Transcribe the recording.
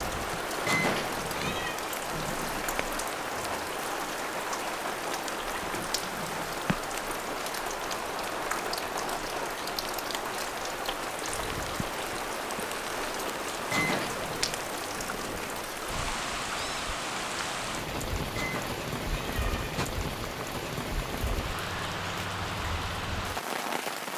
(no speech)